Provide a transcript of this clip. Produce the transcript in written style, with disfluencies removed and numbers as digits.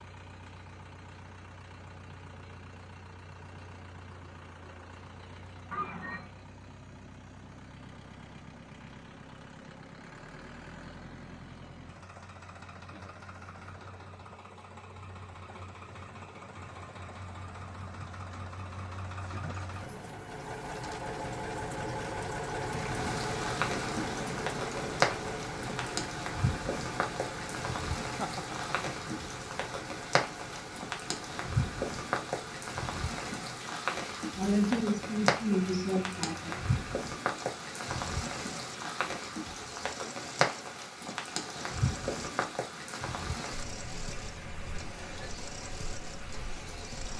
(no speech)